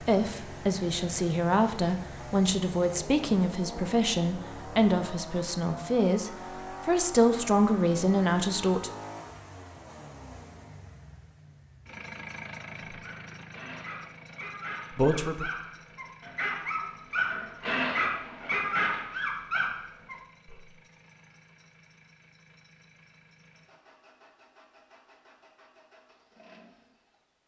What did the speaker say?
If, as we shall see hereafter, one should avoid speaking of his profession and of his personal affairs, for a still stronger reason an artist ought